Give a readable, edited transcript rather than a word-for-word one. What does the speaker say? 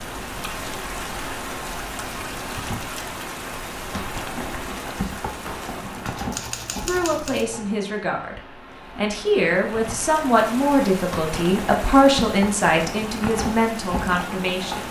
Through a place in his regard, and here, with somewhat more difficulty, a partial insight into his mental conformation.